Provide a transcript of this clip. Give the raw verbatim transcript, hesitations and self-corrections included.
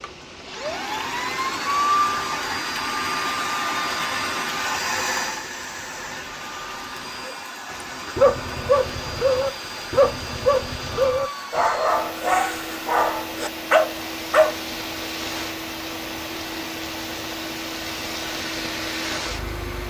(no speech)